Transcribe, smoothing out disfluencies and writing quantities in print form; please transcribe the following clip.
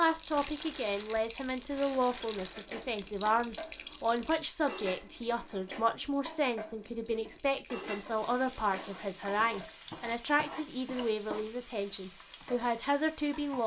last topic again led him into the lawfulness of defensive arms, on which subject he uttered much more sense than could have been expected from some other parts of his harangue, and attracted even Waverley's attention, who had hitherto been